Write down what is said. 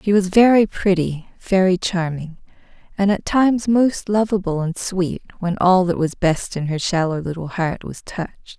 He was very pretty, very charming, and at times most lovable and sweet when all that was best in her shallow little heart was touched.